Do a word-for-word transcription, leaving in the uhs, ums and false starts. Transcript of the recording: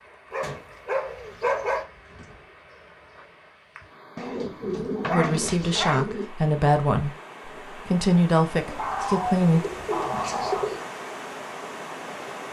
I had received a shock, and a bad one, continued Elphick, still cleaning.